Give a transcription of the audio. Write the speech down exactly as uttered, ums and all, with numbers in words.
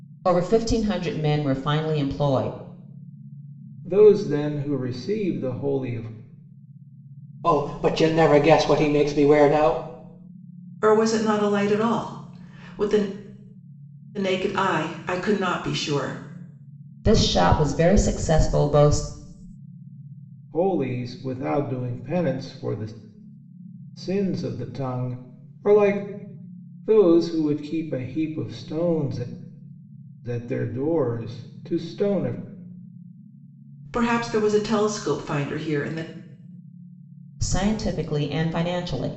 Over fifteen hundred men were finally employed. Those, then, who receive the Holy of... Oh, but you'll never guess what he makes me wear now. Or was it not a light at all? With the, the naked eye, I could not be sure. This shop was very successful, both holies without doing penance for the sins of the tongue, or like those who would keep a heap of stones at, at their doors to stone it. Perhaps there was a telescope finder here in the... scientifically and financially.